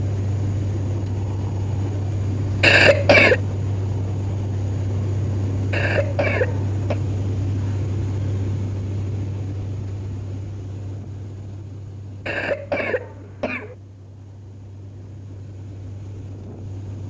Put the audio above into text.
(no speech)